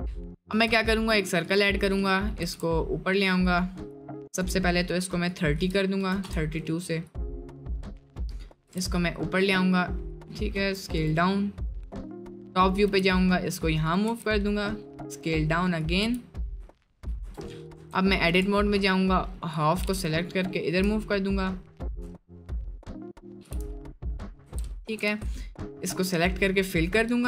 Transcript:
अब मैं क्या करूँगा, एक सर्कल ऐड करूँगा, इसको ऊपर ले आऊँगा। सबसे पहले तो इसको मैं 30 कर दूँगा, 32 से इसको मैं ऊपर ले आऊँगा। ठीक है, स्केल डाउन, टॉप व्यू पे जाऊँगा, इसको यहाँ मूव कर दूँगा, स्केल डाउन अगेन। अब मैं एडिट मोड में जाऊँगा, हाफ को सेलेक्ट करके इधर मूव कर दूँगा। ठीक है, इसको सेलेक्ट करके फिल कर दूँगा।